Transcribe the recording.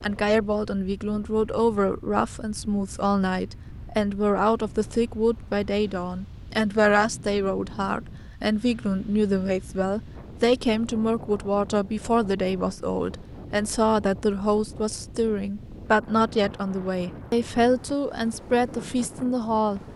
and Geirbold and Wiglund rode over rough and smooth all night, and were out of the thick wood by day dawn. And whereas they rode hard, and Wiglund knew the ways well, they came to Mirkwood Water before the day was old, and saw that the host was stirring, but not yet on the way. They fell to and spread the feast in the hall,